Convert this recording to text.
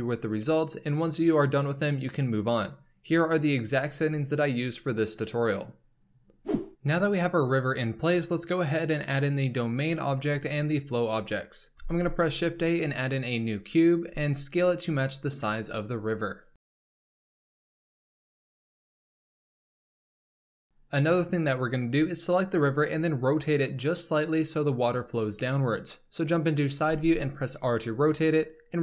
with the results, and once you are done with them, you can move on. Here are the exact settings that I used for this tutorial. Now that we have our river in place, let's go ahead and add in the domain object and the flow objects. I'm going to press Shift A and add in a new cube and scale it to match the size of the river. Another thing that we're going to do is select the river and then rotate it just slightly so the water flows downwards. So jump into side view and press R to rotate it, and